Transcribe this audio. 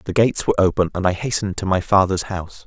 The gates were open, and I hastened to my father's house.